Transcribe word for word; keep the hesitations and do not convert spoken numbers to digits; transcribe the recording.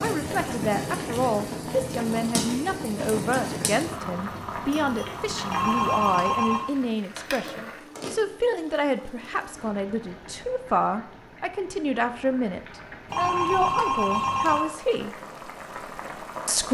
I reflected that, after all, this young man had nothing overt against him, beyond a fishy blue eye and an inane expression. So feeling that I had perhaps gone a little too far, I continued after a minute. And your uncle, how is he?